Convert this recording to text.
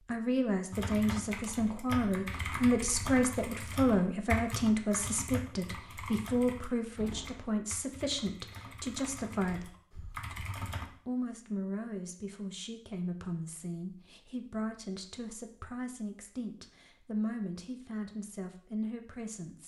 I realised the dangers of this inquiry and the disgrace that would follow if our attempt was suspected before proof reached a point sufficient to justify it. Almost morose before she came upon the scene, he brightened to a surprising extent the moment he found himself in her presence.